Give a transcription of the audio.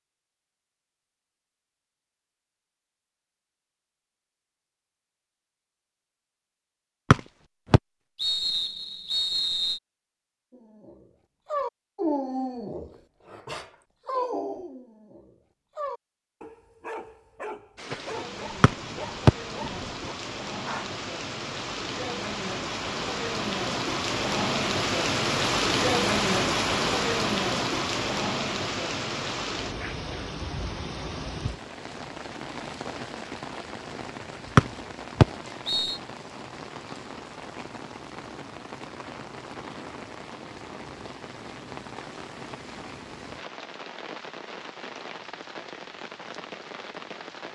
(no speech)